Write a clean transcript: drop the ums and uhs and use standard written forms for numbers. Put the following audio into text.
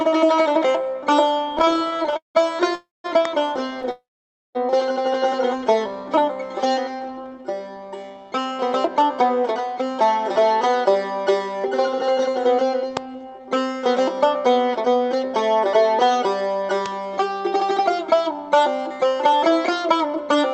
(no speech)